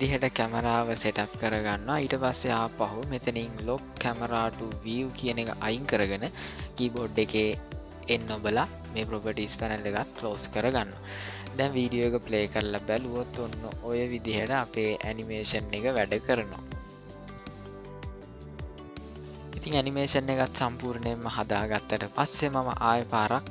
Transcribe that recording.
විදිහට කැමරාව සෙටප් කරගන්නවා. ඊට පස්සේ ආපහු මෙතනින් lock camera to view කියන එක අයින් කරගෙන keyboard එකේ එන්න ඔබලා මේ properties panel එකත් close කරගන්නවා. දැන් වීඩියෝ එක play කරලා බැලුවොත් ඔන්න ඔය විදිහට අපේ animation එක වැඩ කරනවා. ඉතින් animation එකත් සම්පූර්ණයෙන්ම හදාගත්තට පස්සේ මම ආයෙ පාරක්